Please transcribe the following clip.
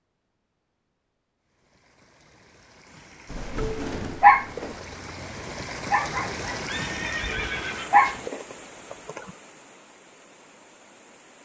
(no speech)